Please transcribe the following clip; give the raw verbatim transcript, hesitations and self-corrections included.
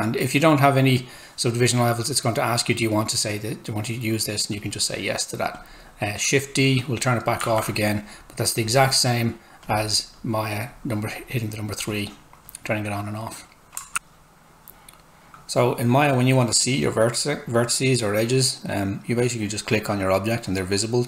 And if you don't have any subdivision levels, it's going to ask you, do you want to say that, do you want to use this? And you can just say yes to that. Uh, Shift D will turn it back off again, but that's the exact same as Maya number hitting the number three, turning it on and off. So in Maya, when you want to see your vertices or edges, um, you basically just click on your object and they're visible